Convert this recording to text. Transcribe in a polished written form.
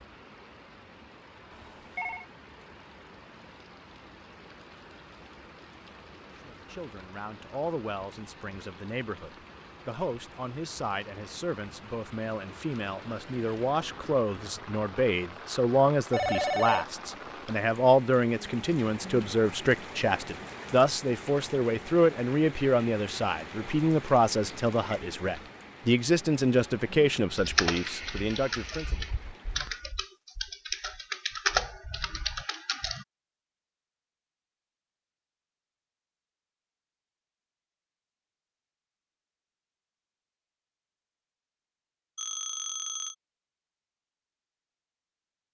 Children round to all the wells and springs of the neighborhood. The host, on his side, and his servants, both male and female, must neither wash clothes nor bathe, so long as the feast lasts, and they have all during its continuance to observe strict chastity. Thus they force their way through it and reappear on the other side, repeating the process till the hut is wrecked. The existence and justification of such beliefs, for the inductive principle,